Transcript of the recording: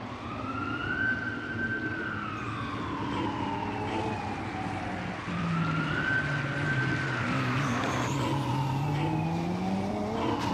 (no speech)